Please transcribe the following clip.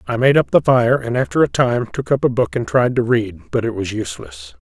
I made up the fire and after a time took up a book and tried to read, but it was useless.